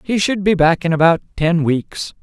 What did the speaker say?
He should be back in about 10 weeks.